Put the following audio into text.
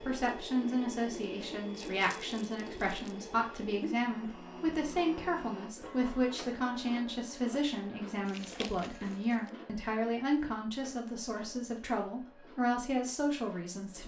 Perceptions and associations, reactions and expressions, ought to be examined with the same carefulness with which the conscientious physician examines the blood and the urine, entirely unconscious of the sources of trouble, or else he has social reasons